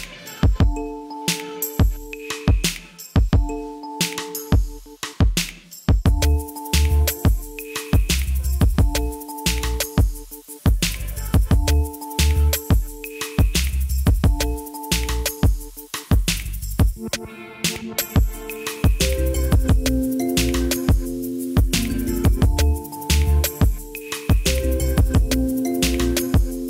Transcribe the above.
(no speech)